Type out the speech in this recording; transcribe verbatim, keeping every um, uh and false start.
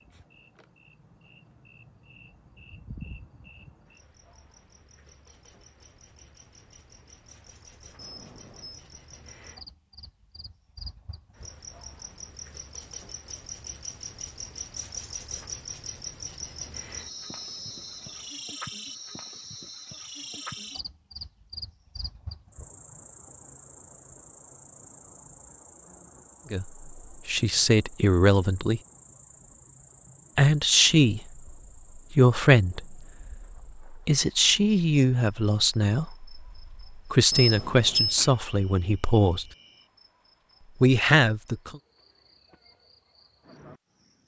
She said irrelevantly. And she, your friend, is it she you have lost now? Christina questioned softly when he paused. We have the